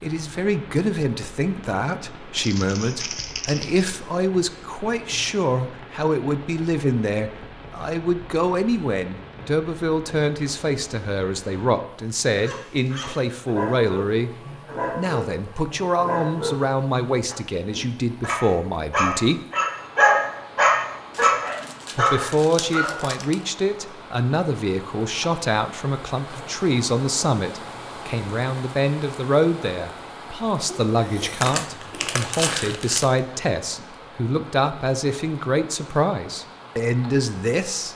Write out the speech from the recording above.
"It is very good of him to think that," she murmured, "and if I was quite sure how it would be living there, I would go anywhen." D'Urberville turned his face to her as they rocked and said, in playful raillery, "Now then, put your arms around my waist again as you did before, my beauty." But before she had quite reached it, another vehicle shot out from a clump of trees on the summit, came round the bend of the road there, passed the luggage cart, and halted beside Tess, who looked up as if in great surprise. "Then does this?"